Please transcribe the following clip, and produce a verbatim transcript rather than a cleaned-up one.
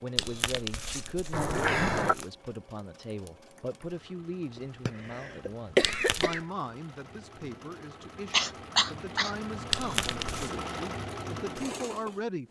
When it was ready, she could not believe it was put upon the table, but put a few leaves into her mouth at once. My mind that this paper is to issue, that the time has come when it should issue, that the people are ready